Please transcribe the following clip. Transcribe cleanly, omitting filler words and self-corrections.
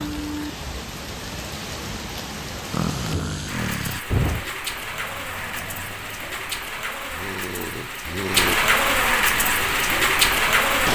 (no speech)